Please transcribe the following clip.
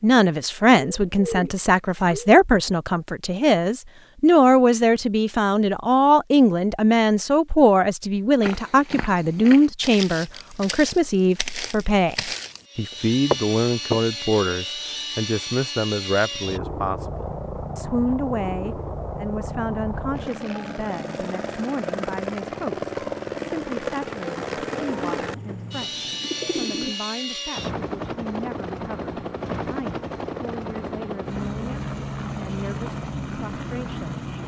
None of his friends would consent to sacrifice their personal comfort to his, nor was there to be found in all England a man so poor as to be willing to occupy the doomed chamber on Christmas Eve for pay. He feed the linen-coated porters and dismissed them as rapidly as possible. Swooned away and was found unconscious in his bed the next morning by his host, simply saturated with seawater and fresh from the combined effect of which he never recovered. 4 years later of pneumonia and nervous prostration